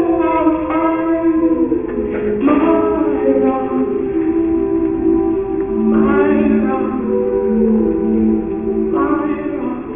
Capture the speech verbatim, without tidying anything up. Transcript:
(no speech)